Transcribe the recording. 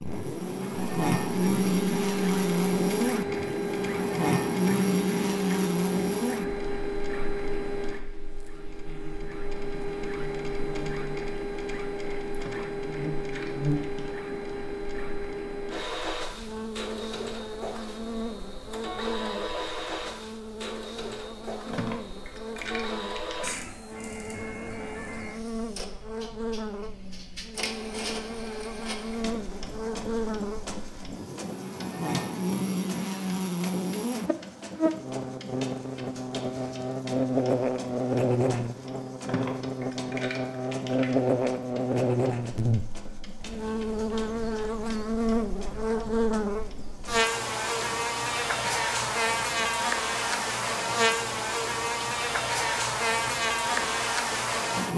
(no speech)